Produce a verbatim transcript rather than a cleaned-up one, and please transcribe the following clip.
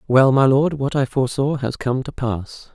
Well, my lord, what I foresaw has come to pass.